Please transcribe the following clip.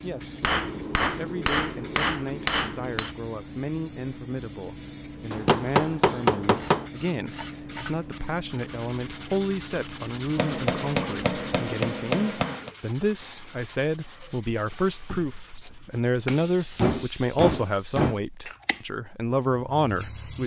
Yes, every day and every night desires grow up many and formidable, and their demands are many. Again, is not the passionate element wholly set on ruling and conquering and getting fame? Then this, I said, will be our first proof, and there is another which may also have some weight, and lover of honour, who